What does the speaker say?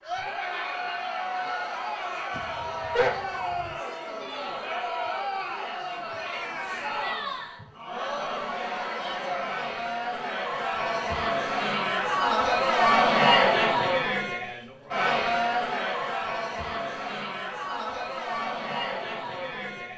(no speech)